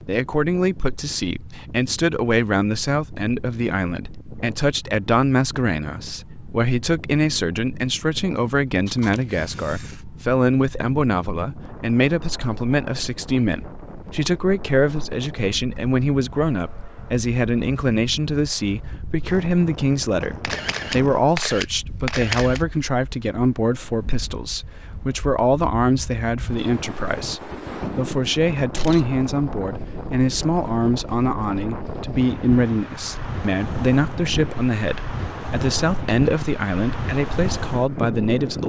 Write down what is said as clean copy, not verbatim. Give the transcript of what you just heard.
They accordingly put to sea, and stood away round the south end of the island, and touched at Don Mascarenas, where he took in a surgeon, and stretching over again to Madagascar, fell in with Ambonavoula, and made up his complement of 60 men. She took great care of his education, and when he was grown up, as he had an inclination to the sea, procured him the king's letter. They were all searched, but they however contrived to get on board 4 pistols, which were all the arms they had for the enterprise. The Forget had 20 hands on board, and his small arms on the awning to be in readiness. They knocked their ship on the head, at the south end of the island, at a place called by the natives